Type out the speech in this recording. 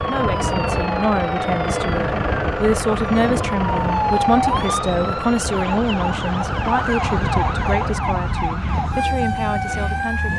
"No, Excellency, no," returned the steward, with a sort of nervous trembling, which Monte Cristo, a connoisseur in all emotions, rightly attributed to great disquietude. "Better empowered to sell the country